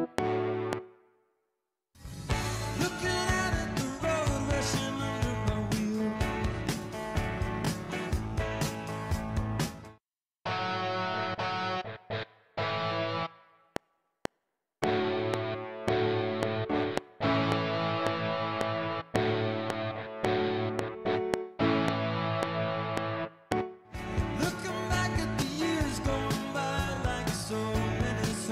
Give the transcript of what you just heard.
(no speech)